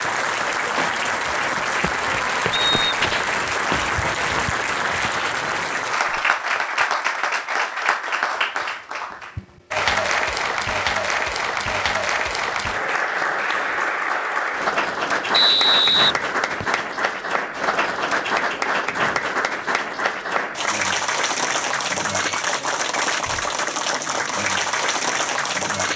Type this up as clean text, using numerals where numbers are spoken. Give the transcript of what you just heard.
(no speech)